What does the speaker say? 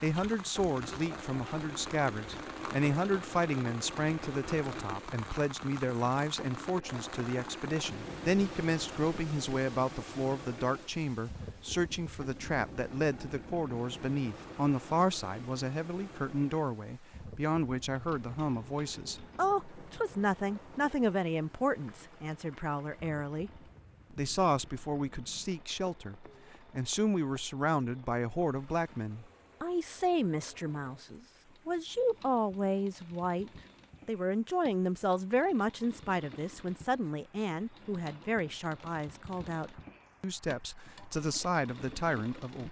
100 swords leaped from 100 scabbards, and 100 fighting men sprang to the tabletop and pledged me their lives and fortunes to the expedition. Then he commenced groping his way about the floor of the dark chamber, searching for the trap that led to the corridors beneath. On the far side was a heavily curtained doorway, beyond which I heard the hum of voices. "Oh, 'twas nothing of any importance," answered Prowler airily. They saw us before we could seek shelter, and soon we were surrounded by a horde of black men. "I say, Mr. Mouses, was you always white?" They were enjoying themselves very much in spite of this, when suddenly Anne, who had very sharp eyes, called out, 2 steps to the side of the tyrant of Old